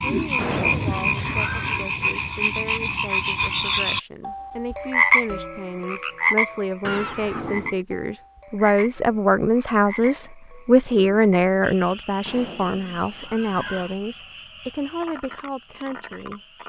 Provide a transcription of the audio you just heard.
While it's in various stages of progression, and a few finished paintings, mostly of landscapes and figures. Rows of workmen's houses, with here and there an old-fashioned farmhouse and outbuildings. It can hardly be called country,